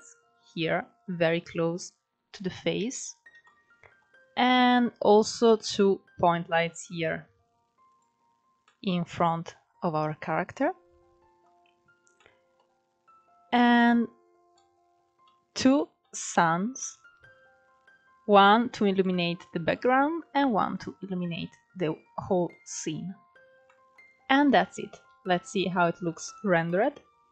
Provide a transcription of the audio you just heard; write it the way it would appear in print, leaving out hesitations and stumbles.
here, very close to the face, and also 2 point lights here in front of our character, and 2 suns, one to illuminate the background and one to illuminate the whole scene. And that's it. Let's see how it looks rendered.